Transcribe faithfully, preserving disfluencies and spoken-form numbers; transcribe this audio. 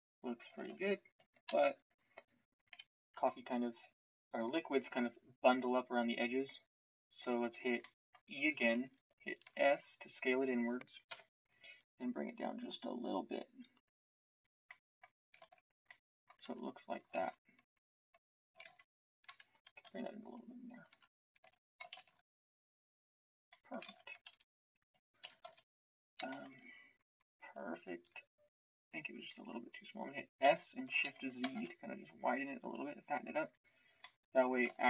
looks pretty good, but coffee kind of, or liquids kind of bundle up around the edges. So let's hit E again, hit S to scale it inwards, and bring it down just a little bit. So it looks like that. Bring that in a little bit more. Perfect. Um, perfect. I think it was just a little bit too small. I'm going to hit S and Shift Z to kind of just widen it a little bit, fatten it up. That way,